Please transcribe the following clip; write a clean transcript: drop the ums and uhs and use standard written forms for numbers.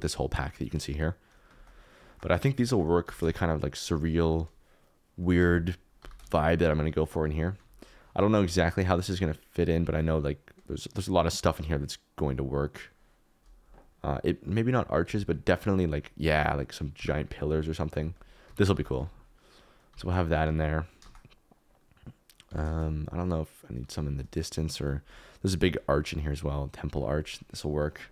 this whole pack that you can see here. But I think these will work for the kind of like surreal, weird vibe that I'm going to go for in here. I don't know exactly how this is going to fit in, but I know like there's a lot of stuff in here that's going to work. It maybe not arches, but definitely like, yeah, like some giant pillars or something. This will be cool. So we'll have that in there. I don't know if I need some in the distance, or there's a big arch in here as well, temple arch. This will work.